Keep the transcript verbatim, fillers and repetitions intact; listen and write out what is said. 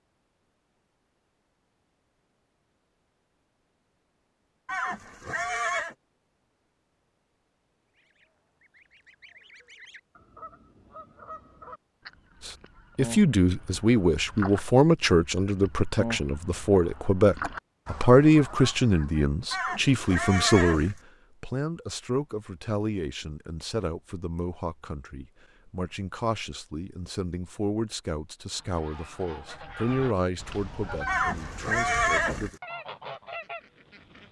If you do as we wish, we will form a church under the protection of the fort at Quebec. A party of Christian Indians, chiefly from Sillery, planned a stroke of retaliation and set out for the Mohawk country, marching cautiously and sending forward scouts to scour the forest. Turn your eyes toward Quebec and transport